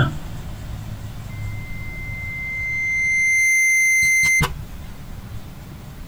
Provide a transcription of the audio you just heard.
(no speech)